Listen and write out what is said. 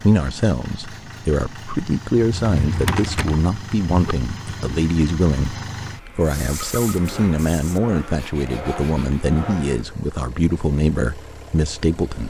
Between ourselves, there are pretty clear signs that this will not be wanting if the lady is willing, for I have seldom seen a man more infatuated with a woman than he is with our beautiful neighbor, Miss Stapleton.